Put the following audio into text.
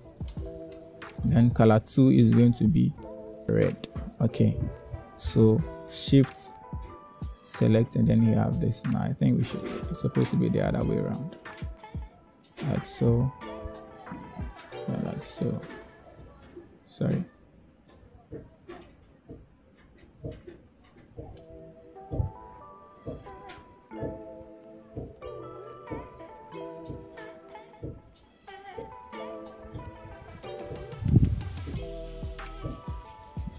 Then color 2 is going to be red. Okay, so shift, select, and then you have this. Now I think it's supposed to be the other way around, like so, or like so. Sorry.